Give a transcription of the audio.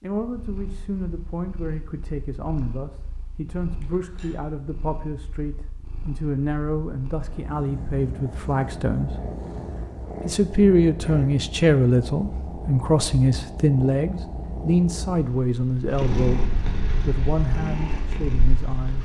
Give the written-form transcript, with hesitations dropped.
In order to reach sooner the point where he could take his omnibus, he turned brusquely out of the popular street into a narrow and dusky alley paved with flagstones. His superior, turning his chair a little and crossing his thin legs, leaned sideways on his elbow, with one hand shading his eyes.